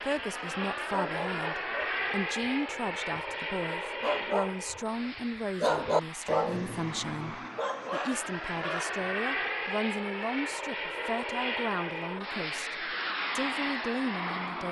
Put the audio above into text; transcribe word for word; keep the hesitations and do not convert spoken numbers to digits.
Fergus was not far behind, and Jean trudged after the boys, growing strong and rosy in the Australian sunshine. The eastern part of Australia runs in a long strip of fertile ground along the coast, silvery gleam among the